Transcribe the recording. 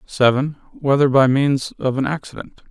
7. Whether by means of an accident.